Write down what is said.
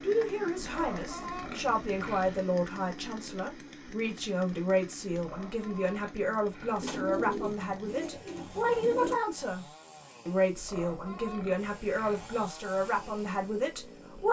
"Do you hear his highness?" sharply inquired the Lord High Chancellor, reaching over the Great Seal and giving the unhappy Earl of Gloucester a rap on the head with it. "Why do you not answer?" The Great Seal and giving the unhappy Earl of Gloucester a rap on the head with it.